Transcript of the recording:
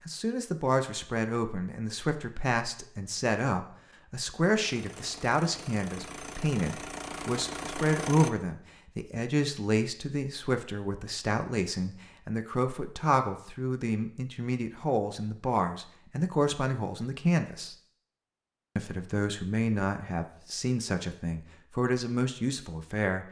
As soon as the bars were spread open and the Swifter passed and set up, a square sheet of the stoutest canvas, painted, was spread over them, the edges laced to the Swifter with the stout lacing, and the crowfoot toggled through the intermediate holes in the bars and the corresponding holes in the canvas. The benefit of those who may not have seen such a thing, for it is a most useful affair.